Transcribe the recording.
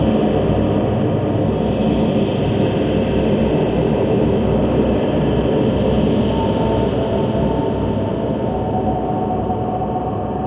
(no speech)